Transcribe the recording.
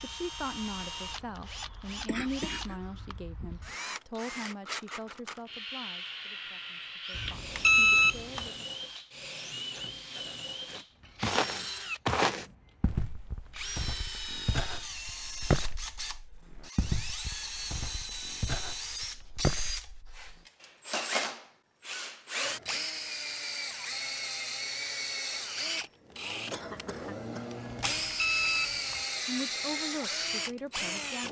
but she thought not of herself, and the animated smile she gave him told how much she felt herself obliged for the preference of her father. He declared that which overlooked the greater part of